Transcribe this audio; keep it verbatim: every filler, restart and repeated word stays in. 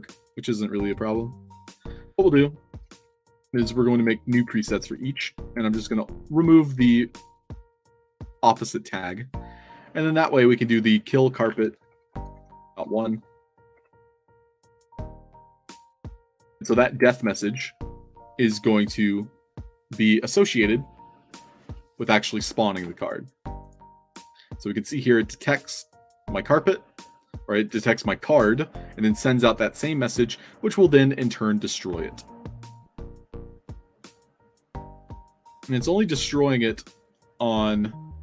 which isn't really a problem. What we'll do is we're going to make new presets for each, and I'm just going to remove the opposite tag. And then that way we can do the kill carpet dot one. So that death message is going to be associated with actually spawning the card. So we can see here it detects my carpet, or it detects my card, and then sends out that same message, which will then in turn destroy it. And it's only destroying it on